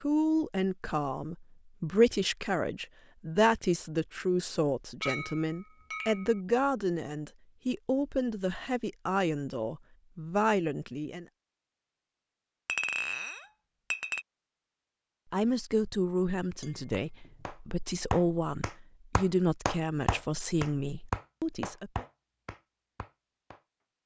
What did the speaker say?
Cool and calm, British courage, that is the true sort, gentlemen. At the garden end he opened the heavy iron door violently and I must go to Roehampton today, but 'tis all one. You do not care much for seeing me. Notice a